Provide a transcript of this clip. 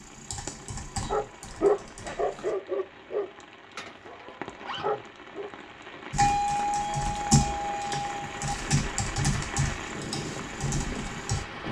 (no speech)